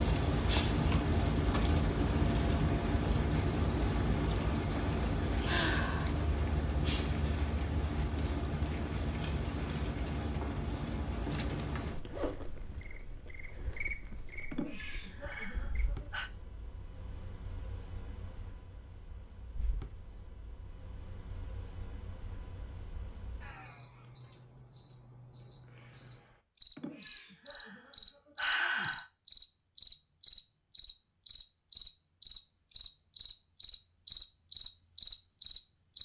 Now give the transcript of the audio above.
(no speech)